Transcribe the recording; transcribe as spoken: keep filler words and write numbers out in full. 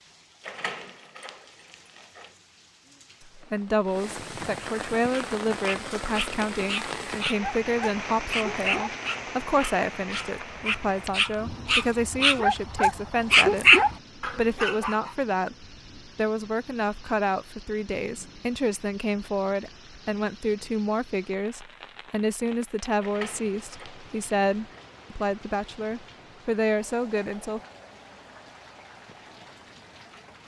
and doubles that Corchuelo delivered were past counting and came thicker than hops or hail. Of course I have finished it, replied Sancho, because I see your worship takes offense at it. But if it was not for that, there was work enough cut out for three days. Interest then came forward and went through two more figures, and as soon as the tabors ceased, he said, replied the bachelor, for they are so good and so